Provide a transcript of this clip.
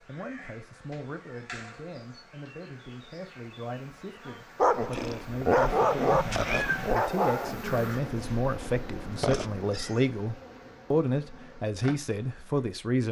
In one case, a small river had been dammed and the bed had been carefully dried and sifted. But there was no proof of the TX had tried methods more effective and certainly less legal. Ordinate, as he said, for this reason.